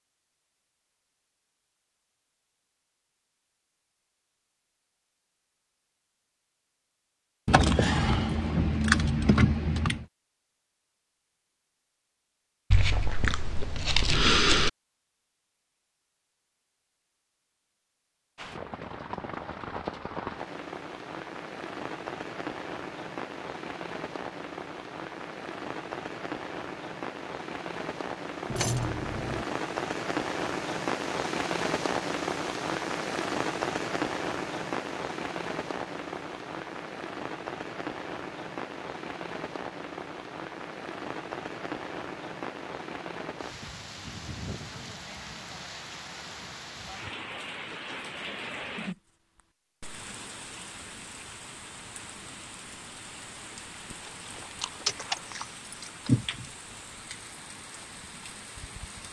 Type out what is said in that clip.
(no speech)